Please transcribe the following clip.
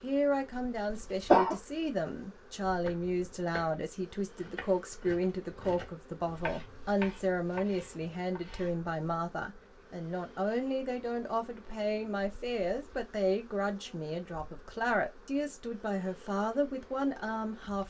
Here I come down specially to see them, Charlie mused aloud as he twisted the corkscrew into the cork of the bottle, unceremoniously handed to him by Martha. And not only they don't offer to pay my fares, but they grudge me a drop of claret. Dear stood by her father with one arm half